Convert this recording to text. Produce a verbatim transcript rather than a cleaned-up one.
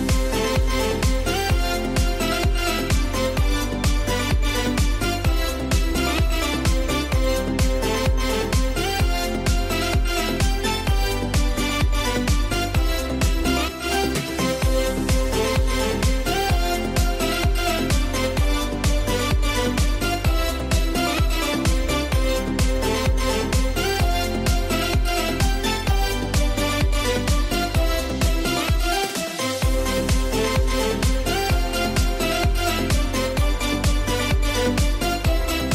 (no speech)